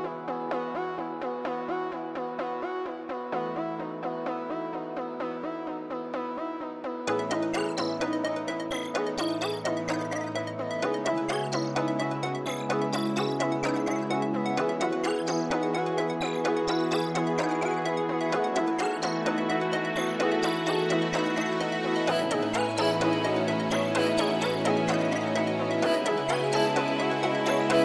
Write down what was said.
(no speech)